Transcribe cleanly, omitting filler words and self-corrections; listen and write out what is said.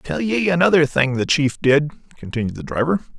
"Tell ye another thing the chief did," continued the driver.